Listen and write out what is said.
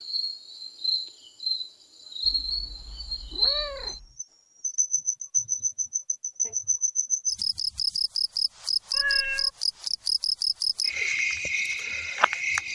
(no speech)